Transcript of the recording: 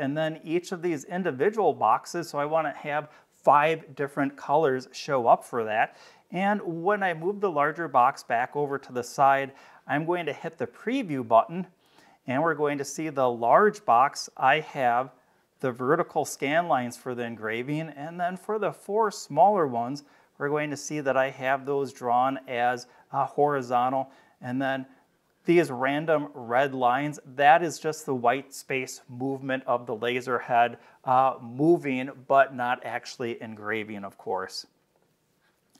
and then each of these individual boxes, so I want to have 5 different colors show up for that. And when I move the larger box back over to the side, I'm going to hit the preview button, and we're going to see the large box. I have the vertical scan lines for the engraving, and then for the 4 smaller ones, we're going to see that I have those drawn as horizontal, and then these random red lines, that is just the white space movement of the laser head moving, but not actually engraving, of course.